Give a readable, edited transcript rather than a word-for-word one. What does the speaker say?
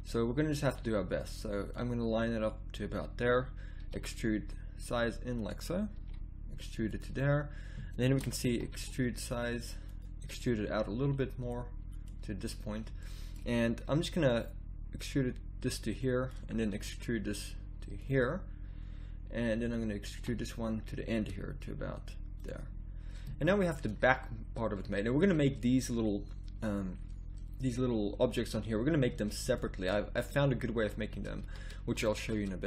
So we're going to just have to do our best. So I'm going to line it up to about there, extrude size in like so, extrude it to there, and then we can see extrude size, extrude it out a little bit more to this point, and I'm just going to extrude this to here, and then extrude this to here, and then I'm going to extrude this one to the end here to about there. And now we have the back part of it made, and we're going to make these little objects on here, we're going to make them separately. I've found a good way of making them, which I'll show you in a bit.